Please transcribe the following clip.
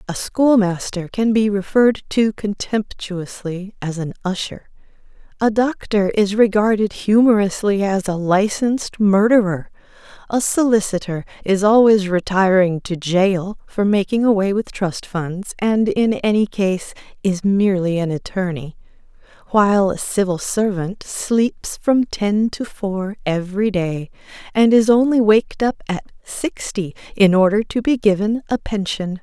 A schoolmaster can be referred to contemptuously as an usher. A doctor is regarded humorously as a licensed murderer. A solicitor is always retiring to jail for making away with trust funds, and in any case is merely an attorney, while a civil servant sleeps from 10 to 4 every day, and is only waked up at 60 in order to be given a pension.